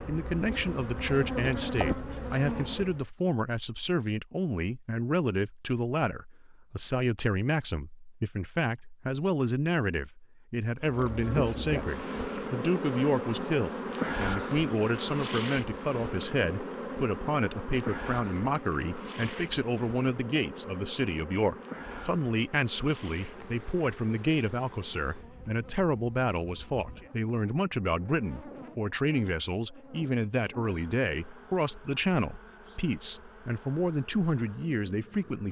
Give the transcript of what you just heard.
In the connection of the church and state, I have considered the former as subservient only and relative to the latter, a salutary maxim, if in fact, as well as in narrative, it had ever been held sacred. The Duke of York was killed, and the Queen ordered some of her men to cut off his head, put upon it a paper crown in mockery, and fix it over one of the gates of the city of York. Suddenly and swiftly they poured from the gate of Alcocer, and a terrible battle was fought. They learned much about Britain, for trading vessels, even at that early day, crossed the Channel, Peace, and for more than 200 years they frequently